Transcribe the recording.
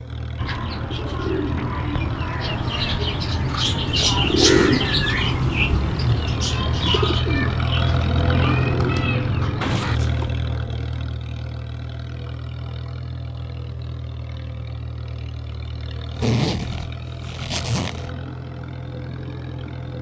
(no speech)